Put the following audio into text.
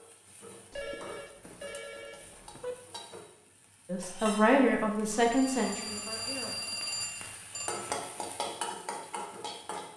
A writer of the 2nd century.